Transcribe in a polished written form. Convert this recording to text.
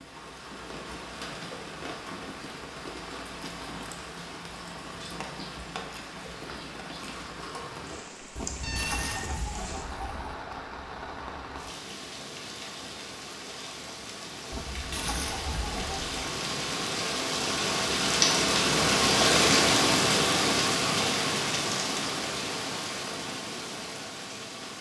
(no speech)